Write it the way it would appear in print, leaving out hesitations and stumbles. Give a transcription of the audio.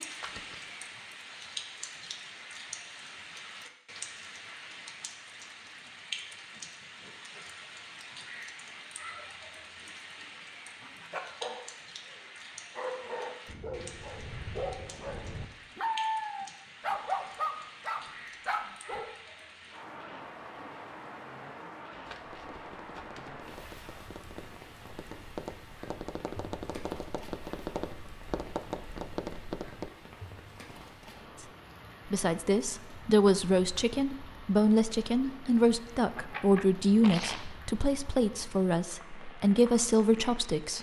Besides this, there was roast chicken, boneless chicken, and roast duck ordered the unit to place plates for us and give us silver chopsticks.